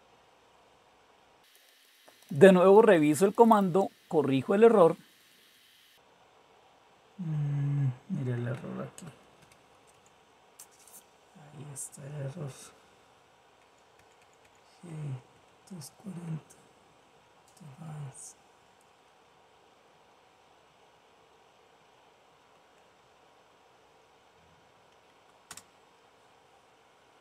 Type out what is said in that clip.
De nuevo reviso el comando, corrijo el error. Mira el error aquí. Ahí está el error. 240.